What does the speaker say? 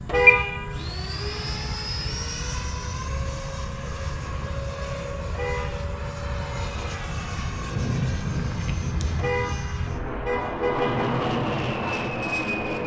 (no speech)